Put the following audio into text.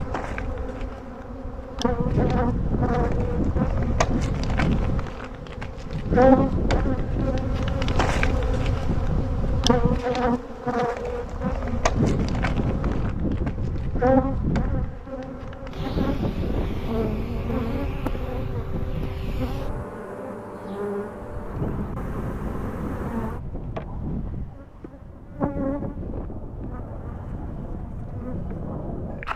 (no speech)